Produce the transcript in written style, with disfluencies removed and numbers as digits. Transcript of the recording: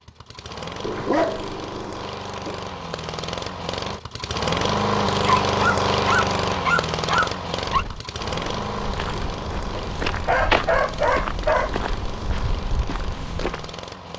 (no speech)